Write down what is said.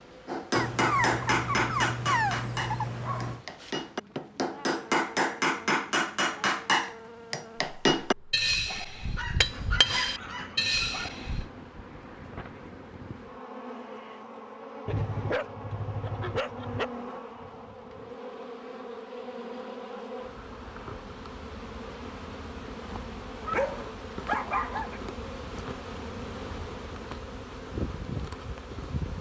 (no speech)